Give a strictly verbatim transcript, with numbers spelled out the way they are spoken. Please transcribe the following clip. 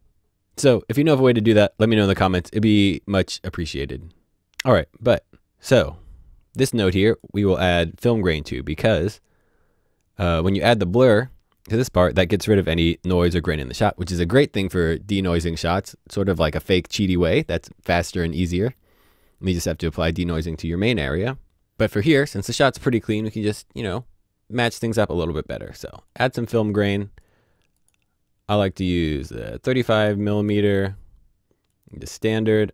So if you know of a way to do that, let me know in the comments. It'd be much appreciated. All right, but so this node here, we will add film grain to, because uh, when you add the blur to this part, that gets rid of any noise or grain in the shot, which is a great thing for denoising shots, sort of like a fake cheaty way. That's faster and easier. You just have to apply denoising to your main area. But for here, since the shot's pretty clean, we can just, you know, match things up a little bit better. So add some film grain. I like to use a thirty-five millimeter, the standard.